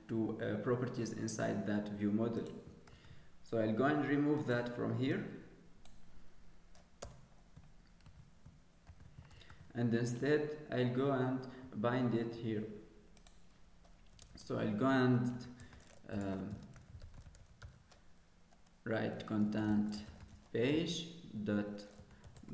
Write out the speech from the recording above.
to properties inside that view model. So I'll go and remove that from here, and instead I'll go and bind it here. So I'll go and write content page dot